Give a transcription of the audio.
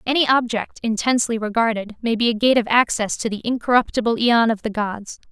Any object intensely regarded may be a gate of access to the incorruptible eon of the gods.